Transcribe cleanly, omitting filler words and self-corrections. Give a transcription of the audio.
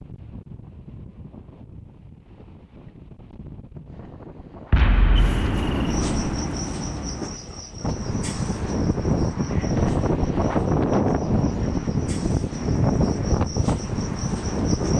(no speech)